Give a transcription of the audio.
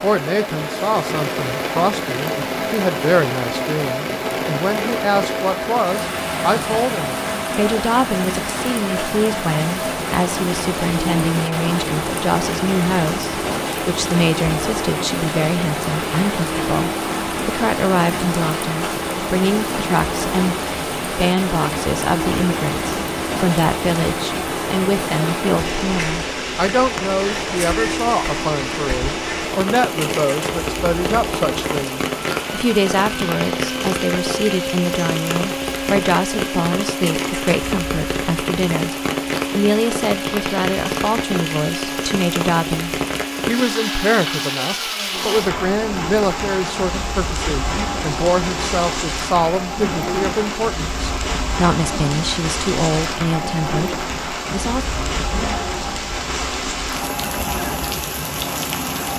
Poor Nathan saw something frosty. He had very nice feelings, and when he asked what was, I told him. Major Dobbin was exceedingly pleased when, as he was superintending the arrangements of Joss's new house, which the Major insisted should be very handsome and comfortable, the cart arrived from Brompton, bringing the trucks and bandboxes of the immigrants from that village, and with them the old piano. I don't know if he ever saw a fine parade, or met with those that studied up such things. A few days afterwards, as they were seated in the drawing room, where Joss had fallen asleep with great comfort after dinner, Amelia said with rather a faltering voice to Major Dobbin, "He was imperative enough, but with a grand military sort of courtesy, and bore himself with solemn dignity of importance." Not Miss Binny, she was too old and ill-tempered. Miss Osborne.